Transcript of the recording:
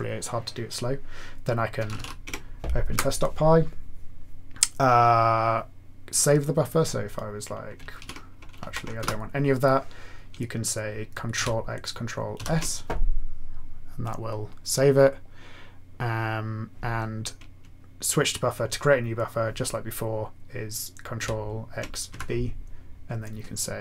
it's hard to do it slow. Then I can open test.py, save the buffer. So if I was like, actually I don't want any of that, you can say Control-X, Control-S, and that will save it. And switch to buffer to create a new buffer, just like before, is Control-X, B, and then you can say